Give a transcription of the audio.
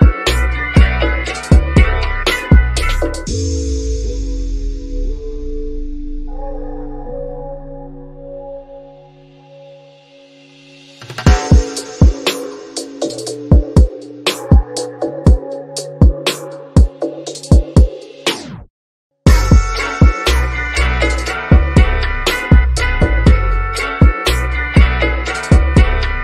(no speech)